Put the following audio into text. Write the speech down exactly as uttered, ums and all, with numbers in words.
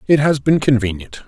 It has been convenient.